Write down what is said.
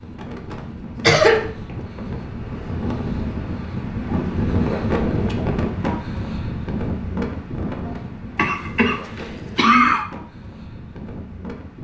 (no speech)